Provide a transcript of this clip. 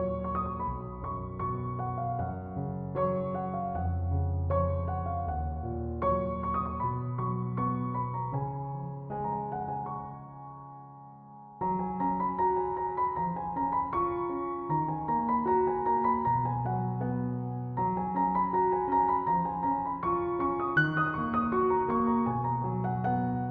(no speech)